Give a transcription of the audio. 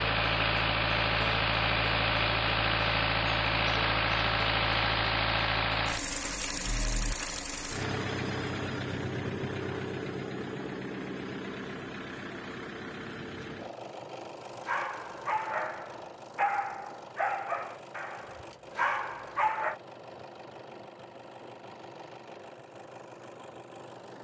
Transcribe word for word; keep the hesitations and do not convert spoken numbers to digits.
(no speech)